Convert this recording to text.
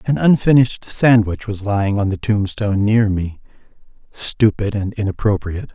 An unfinished sandwich was lying on the tombstone near me. Stupid and inappropriate.